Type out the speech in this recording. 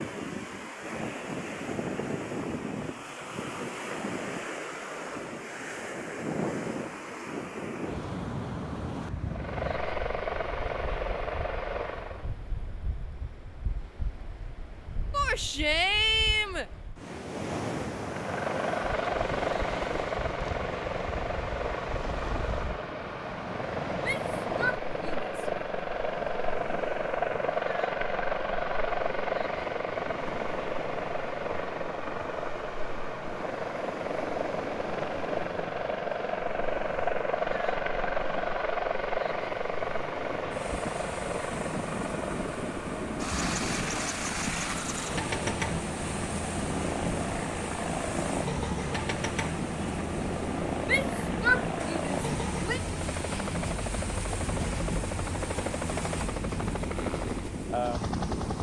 For shame!